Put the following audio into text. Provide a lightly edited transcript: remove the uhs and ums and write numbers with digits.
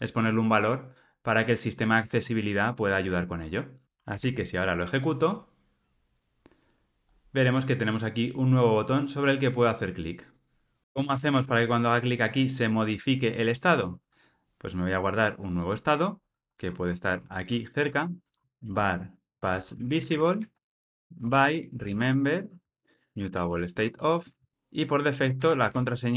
es ponerle un valor para que el sistema de accesibilidad pueda ayudar con ello. Así que si ahora lo ejecuto, veremos que tenemos aquí un nuevo botón sobre el que puedo hacer clic. ¿Cómo hacemos para que cuando haga clic aquí se modifique el estado? Pues me voy a guardar un nuevo estado, que puede estar aquí cerca, var pass visible by remember mutable state of, y por defecto la contraseña